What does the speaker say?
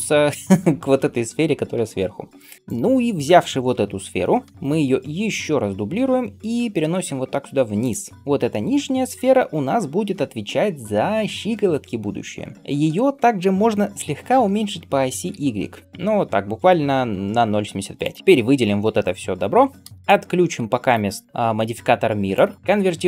к вот этой сфере, которая сверху. Ну и взявши вот эту сферу, мы ее еще раз дублируем и переносим вот так сюда вниз. Вот эта нижняя сфера у нас будет отвечать за щиколотки будущее. Ее также можно слегка уменьшить по оси Y. Ну так, буквально на 0,75. Теперь выделим вот это все добро. Отключим пока модификатор Mirror. Конвертируем